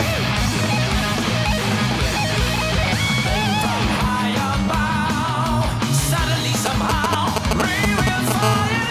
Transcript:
(no speech)